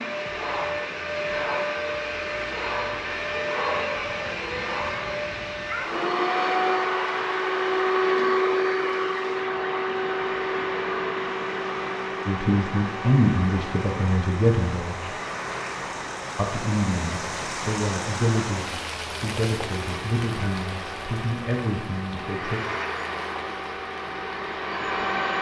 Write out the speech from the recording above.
Please make any English department to get involved. After India, there were villages who dedicated little towns, taking everything they took.